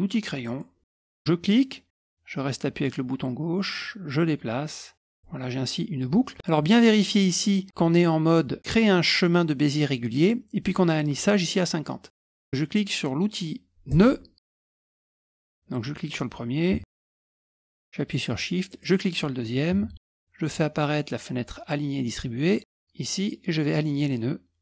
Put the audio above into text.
l'outil crayon, je clique, je reste appuyé avec le bouton gauche, je déplace. Voilà, j'ai ainsi une boucle. Alors bien vérifier ici qu'on est en mode créer un chemin de Bézier régulier et puis qu'on a un lissage ici à 50. Je clique sur l'outil nœud. Donc je clique sur le premier, j'appuie sur Shift, je clique sur le deuxième, je fais apparaître la fenêtre aligner et distribuer ici et je vais aligner les nœuds.